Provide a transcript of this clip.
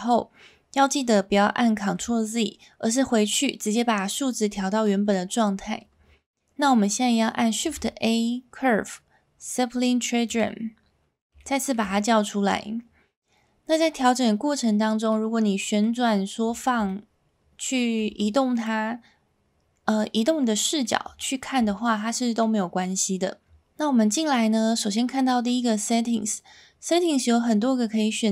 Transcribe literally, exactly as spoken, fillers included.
后，要记得不要按 Ctrl Z， 而是回去直接把数值调到原本的状态。那我们现在也要按 Shift A Curve Sapling Tree Drum， 再次把它叫出来。那在调整的过程当中，如果你旋转缩放去移动它，呃，移动你的视角去看的话，它是都没有关系的。那我们进来呢，首先看到第一个 Settings，Settings 有很多个可以选